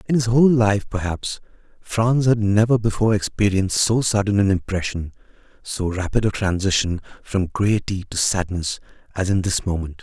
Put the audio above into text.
In his whole life, perhaps, Franz had never before experienced so sudden an impression, so rapid a transition from gaiety to sadness as in this moment.